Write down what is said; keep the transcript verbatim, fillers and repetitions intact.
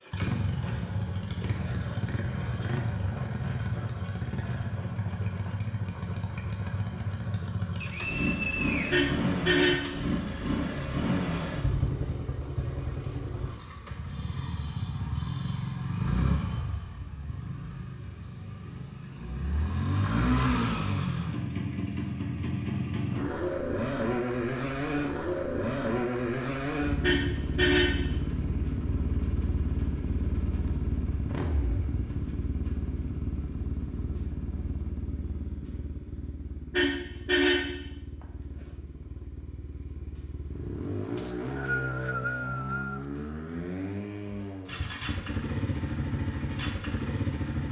(no speech)